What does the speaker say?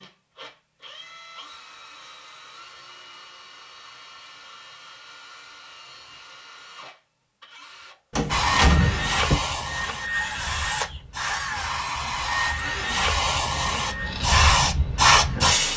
(no speech)